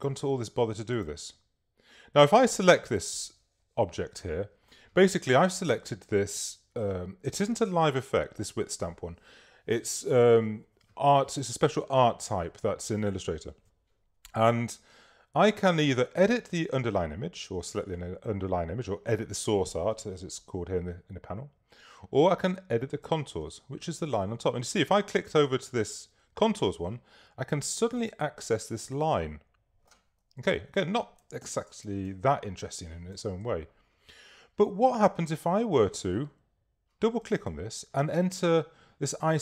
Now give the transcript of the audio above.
gone to all this bother to do this? Now, if I select this object here, basically I've selected this, it isn't a live effect, this width stamp one. It's art, it's a special art type that's in Illustrator. And I can either edit the underlying image, or select the underlying image, or edit the source art, as it's called here in the panel. Or I can edit the contours, which is the line on top. And you see, if I clicked over to this contours one, I can suddenly access this line. Okay, again, not exactly that interesting in its own way. But what happens if I were to double click on this and enter this